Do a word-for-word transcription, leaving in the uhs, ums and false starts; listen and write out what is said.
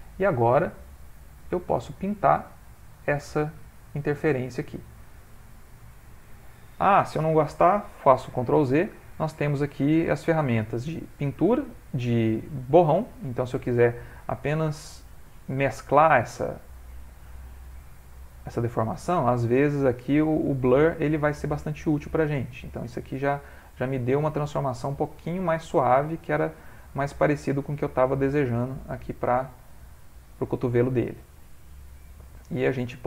E agora eu posso pintar essa interferência aqui. Ah, se eu não gostar, faço control Z. Nós temos aqui as ferramentas de pintura, de borrão. Então, se eu quiser apenas mesclar essa, essa deformação, às vezes aqui o, o blur ele vai ser bastante útil para a gente. Então, isso aqui já, já me deu uma transformação um pouquinho mais suave, que era mais parecido com o que eu estava desejando aqui para o cotovelo dele. E a gente